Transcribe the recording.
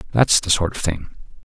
That's the sort of thing.